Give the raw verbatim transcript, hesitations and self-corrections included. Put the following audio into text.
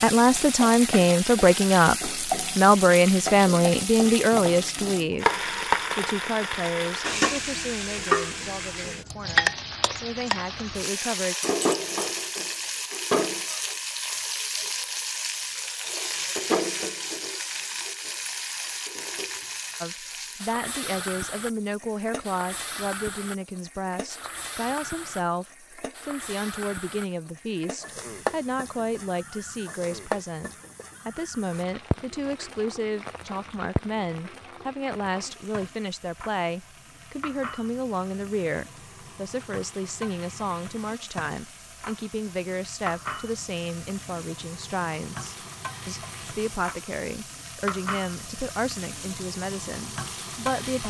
At last the time came for breaking up, Melbury and his family being the earliest to leave. The two card players still pursuing their game doggedly in the corner, where they had completely covered. That the edges of the monocle haircloth rubbed the Dominican's breast, Giles himself, since the untoward beginning of the feast, had not quite liked to see Grace present. At this moment, the two exclusive, chalk-marked men, having at last really finished their play, could be heard coming along in the rear, vociferously singing a song to march time, and keeping vigorous step to the same in far-reaching strides. The apothecary, urging him to put arsenic into his medicine, but the